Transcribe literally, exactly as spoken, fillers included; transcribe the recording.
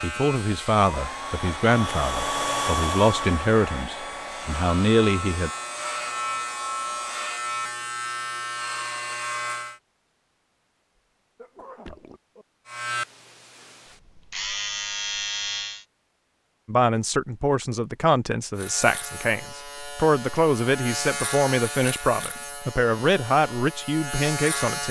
He thought of his father, of his grandfather, of his lost inheritance, and how nearly he had combining certain portions of the contents of his sacks and cans. Toward the close of it, he set before me the finished product, a pair of red-hot, rich-hued pancakes on a tin.